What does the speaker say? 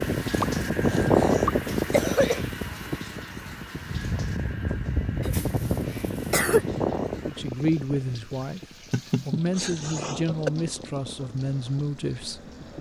which agreed with his wife, augmented his general mistrust of men's motives